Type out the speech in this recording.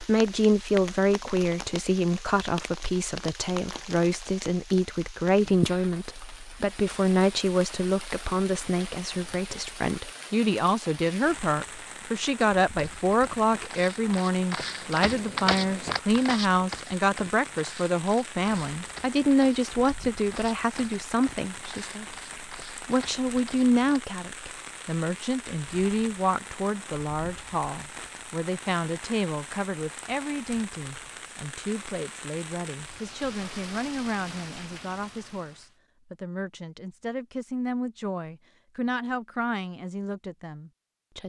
made Jean feel very queer to see him cut off a piece of the tail, roast it and eat with great enjoyment. But before night she was to look upon the snake as her greatest friend. Beauty also did her part, for she got up by 4 o'clock every morning, lighted the fires, cleaned the house, and got the breakfast for the whole family. I didn't know just what to do, but I had to do something, she said. What shall we do now, Kadok? The merchant and Beauty walked towards the large hall, where they found a table covered with every dainty and 2 plates laid ready. His children came running around him as he got off his horse, but the merchant, instead of kissing them with joy, could not help crying as he looked at them.